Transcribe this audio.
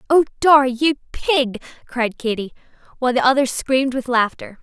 "Oh, Dora, you pig!" cried Katy, while the others screamed with laughter.